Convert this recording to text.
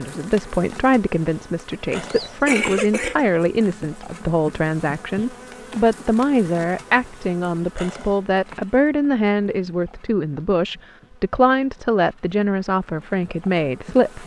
at this point tried to convince Mr. Chase that Frank was entirely innocent of the whole transaction, but the miser, acting on the principle that a bird in the hand is worth 2 in the bush, declined to let the generous offer Frank had made slip